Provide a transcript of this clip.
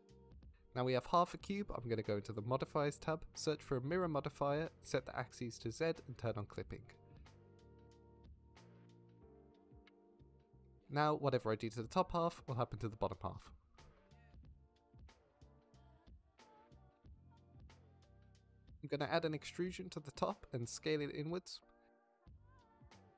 Now we have half a cube, I'm going to go into the modifiers tab, search for a mirror modifier, set the axes to Z and turn on clipping. Now whatever I do to the top half will happen to the bottom half. I'm going to add an extrusion to the top and scale it inwards.